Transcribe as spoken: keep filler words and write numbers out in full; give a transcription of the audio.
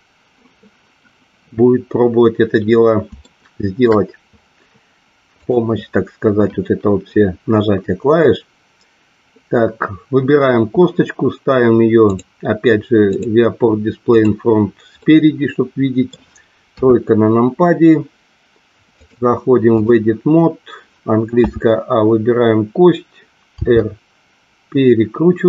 будет пробовать это дело сделать в помощь, так сказать, вот это вот все нажатия клавиш. Так, выбираем косточку, ставим ее, опять же, Viewport Display in Front спереди, чтобы видеть. Тройка на нампаде. Заходим в Edit Mode. Английская А. Выбираем кость. R. Перекручиваем.